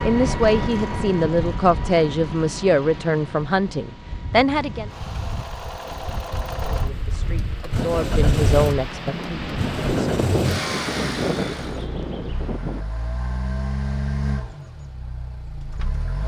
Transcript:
In this way he had seen the little cortege of Monsieur return from hunting, then had again with the street absorbed in his own expectations.